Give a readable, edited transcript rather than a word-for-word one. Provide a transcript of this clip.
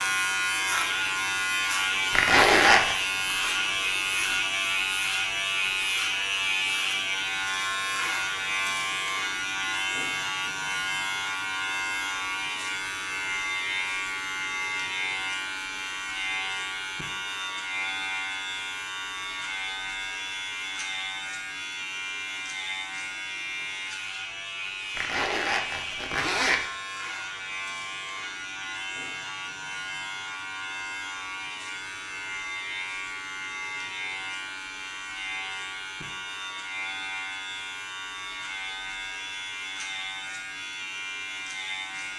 (no speech)